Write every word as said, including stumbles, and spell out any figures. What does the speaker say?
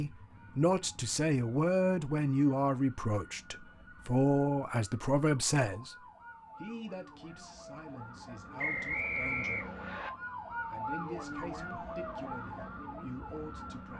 not to say a word when you are reproached. For, as the proverb says, he that keeps silence is out of danger. And in this case particularly, you ought to practice